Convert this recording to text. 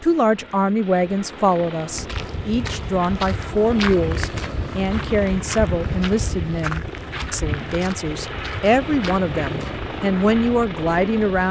2 large army wagons followed us, each drawn by 4 mules and carrying several enlisted men, excellent dancers, every one of them. And when you are gliding around